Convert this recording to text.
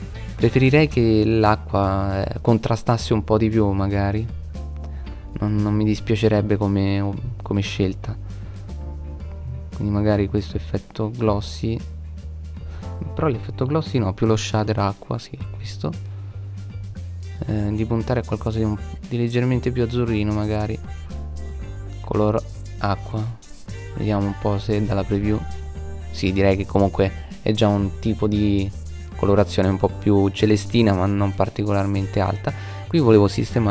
Preferirei che l'acqua contrastasse un po' di più, magari. Non mi dispiacerebbe come scelta. Quindi magari questo effetto glossy. Però l'effetto glossy no, più lo shader acqua, sì, questo. Di puntare a qualcosa di leggermente più azzurrino, magari. Color acqua. Vediamo un po' se dalla preview. Sì, direi che comunque è già un tipo di colorazione un po' più celestina, ma non particolarmente alta. Qui volevo sistemare